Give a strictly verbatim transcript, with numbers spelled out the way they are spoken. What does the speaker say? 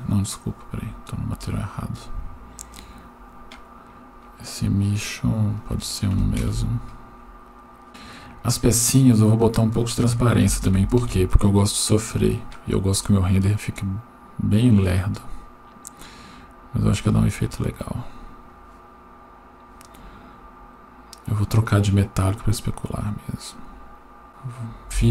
Não, desculpa, peraí, tô no material errado. Esse emission pode ser um mesmo. As pecinhas eu vou botar um pouco de transparência também. Por quê? Porque eu gosto de sofrer. E eu gosto que o meu render fique bem lerdo. Mas eu acho que vai dar um efeito legal. Eu vou trocar de metálico para especular mesmo.